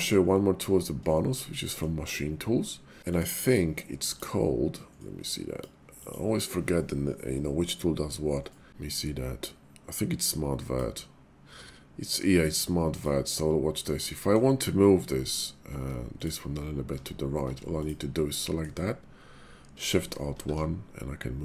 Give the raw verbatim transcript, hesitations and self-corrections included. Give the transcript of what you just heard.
Show one more tool as a bonus, which is from Machine Tools, and I think it's called, let me see that, I always forget the, you know, which tool does what. Let me see that, I think it's Smart V A T, it's, yeah, it's Smart V A T. So watch this, if I want to move this, uh, this one a little bit to the right, all I need to do is select that, Shift Alt one, and I can move